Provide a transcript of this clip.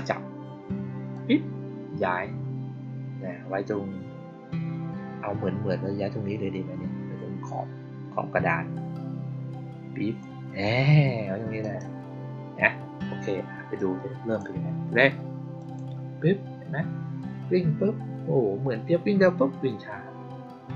chậm ít dài nèไว้ตรงเอาเหมือนเราย้ายตรงนี้เลยดีไหมเนี่ยตรงขอบกระดานปิ๊บเอาตรงนี้เลยนะโอเคไปดูเริ่มเป็นยังไงเลยปิ๊บนะวิ่งปุ๊บโอ้เหมือนเทียบวิ่งเร็วปุ๊บวิ่งช้า